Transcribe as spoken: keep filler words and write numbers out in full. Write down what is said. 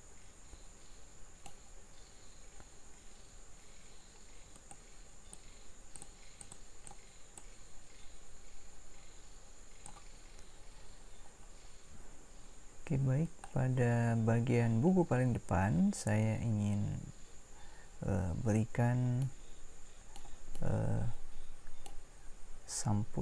Oke, baik, pada bagian buku paling depan saya ingin uh, berikan uh, sampul